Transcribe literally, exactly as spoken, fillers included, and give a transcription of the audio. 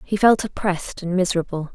He felt oppressed and miserable.